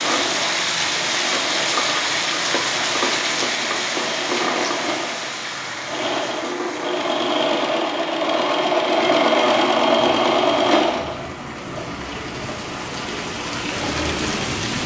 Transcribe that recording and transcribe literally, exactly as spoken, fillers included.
(no speech)